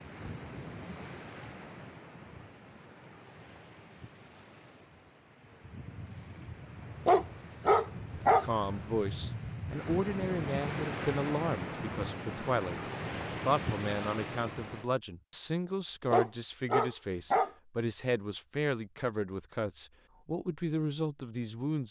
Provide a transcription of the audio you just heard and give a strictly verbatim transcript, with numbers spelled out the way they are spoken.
Calm voice. An ordinary man would have been alarmed because of the twilight. Thoughtful man on account of the bludgeon. A single scar disfigured his face, but his head was fairly covered with cuts. What would be the result of these wounds